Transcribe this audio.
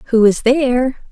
Who is there?